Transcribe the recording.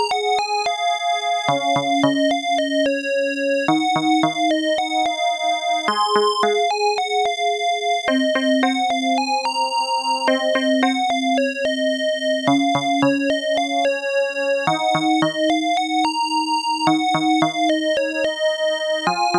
(no speech)